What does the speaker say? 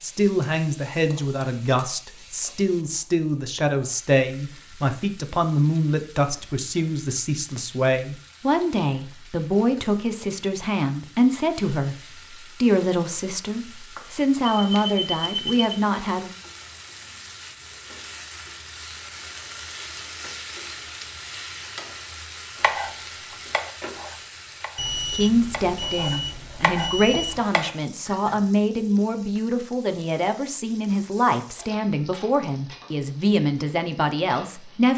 Still hangs the hedge without a gust, still the shadows stay, my feet upon the moonlit dust pursues the ceaseless way. One day the boy took his sister's hand and said to her, "Dear little sister, since our mother died, we have not had King stepped in, and in great astonishment saw a maiden more beautiful than he had ever seen in his life standing before him. He as vehement as anybody else, never